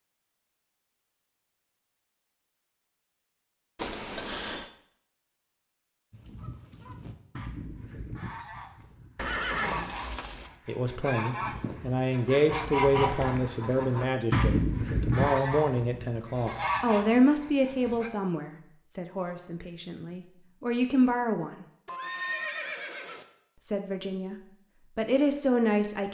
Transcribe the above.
It was plain, and I engaged to wait upon the suburban magistrate tomorrow morning at 10 o'clock. "Oh, there must be a table somewhere," said Horace impatiently. "Or you can borrow one," said Virginia. "But it is so nice I